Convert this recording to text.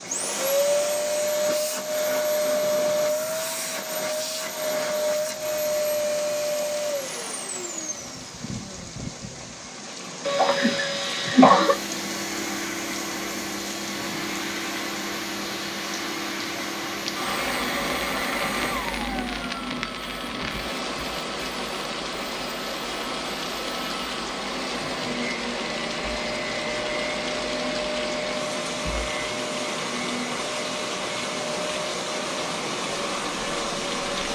(no speech)